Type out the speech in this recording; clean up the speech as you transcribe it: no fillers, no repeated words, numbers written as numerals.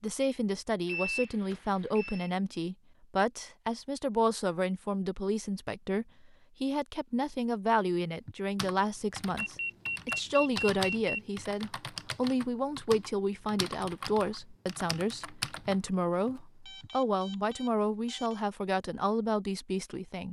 The safe in the study was certainly found open and empty, but, as Mr. Bolsover informed the police inspector, he had kept nothing of value in it during the last 6 months. "It's a jolly good idea," he said. "Only we won't wait till we find it out of doors," said Saunders. "And tomorrow?" "Oh well, by tomorrow we shall have forgotten all about these beastly things."